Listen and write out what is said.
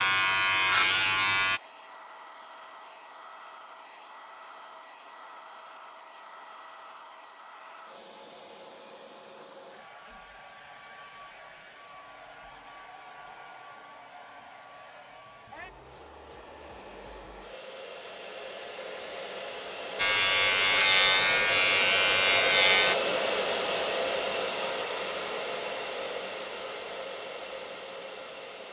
(no speech)